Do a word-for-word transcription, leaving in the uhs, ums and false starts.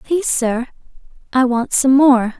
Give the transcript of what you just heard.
Please, sir. I want some more.